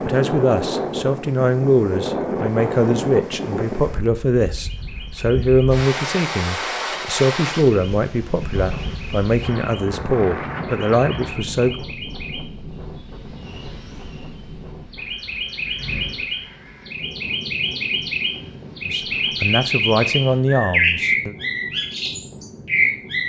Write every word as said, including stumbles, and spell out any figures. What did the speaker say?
But as with us, self-denying rulers may make others rich and be popular for this, so here among the Kosekin, the selfish ruler might be popular by making others poor, but the light which was so and that of writing on the arms